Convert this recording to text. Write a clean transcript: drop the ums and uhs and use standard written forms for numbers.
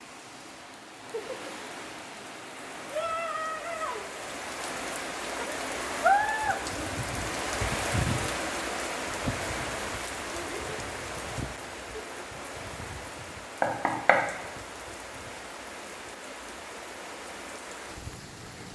(no speech)